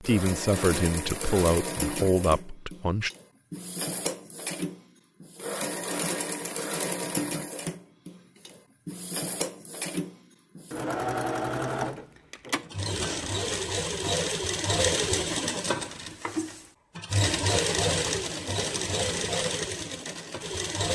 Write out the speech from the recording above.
It even suffered him to pull out and hold up to one shoulder.